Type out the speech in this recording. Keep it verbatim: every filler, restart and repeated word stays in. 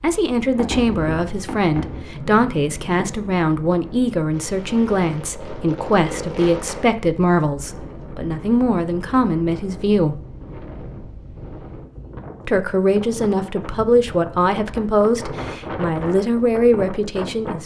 As he entered the chamber of his friend, Dantes cast around one eager and searching glance in quest of the expected marvels, but nothing more than common met his view. "You're courageous enough to publish what I have composed? My literary reputation is